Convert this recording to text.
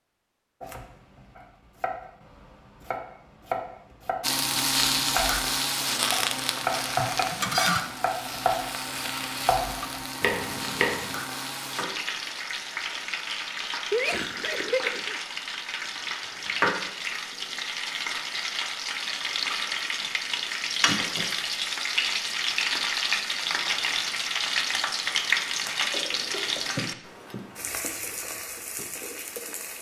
(no speech)